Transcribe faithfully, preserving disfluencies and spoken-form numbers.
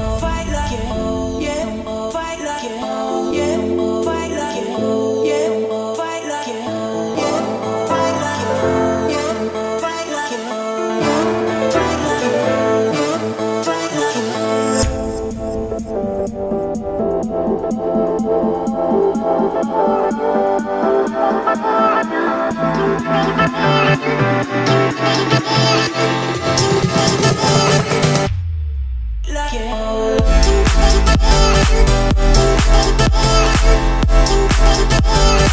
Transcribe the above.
fight like it, yeah, fight like it, yeah, fight like it, yeah, fight like it, yeah, fight like it, yeah, fight like it, yeah, fight like it, yeah, fight like it. Like it.